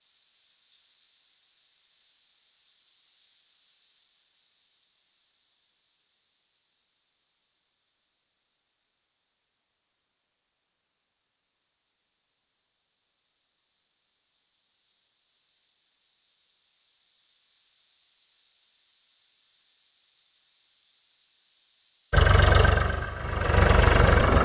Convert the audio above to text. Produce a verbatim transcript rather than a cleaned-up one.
(no speech)